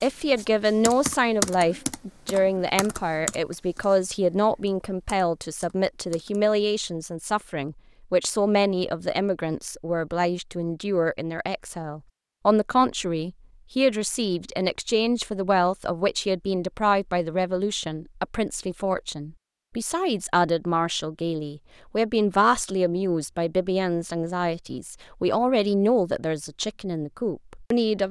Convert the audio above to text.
if he had given no sign of life during the empire, it was because he had not been compelled to submit to the humiliations and suffering which so many of the immigrants were obliged to endure in their exile. On the contrary, he had received, in exchange for the wealth of which he had been deprived by the Revolution, a princely fortune. Besides, added Marshal gaily, we have been vastly amused by Bibiaine's anxieties. We already know that there is a chicken in the coop. No need of